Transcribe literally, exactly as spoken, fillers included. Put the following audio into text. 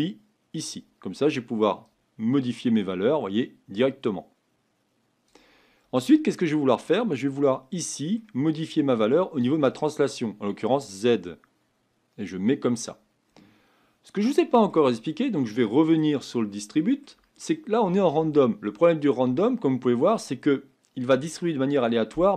ici. Comme ça, je vais pouvoir modifier mes valeurs, vous voyez, directement. Ensuite, qu'est-ce que je vais vouloir faire? ben, Je vais vouloir ici modifier ma valeur au niveau de ma translation, en l'occurrence Z. Et je mets comme ça. Ce que je ne vous ai pas encore expliqué, donc je vais revenir sur le distribute, c'est que là on est en random. Le problème du random, comme vous pouvez voir, c'est qu'il va distribuer de manière aléatoire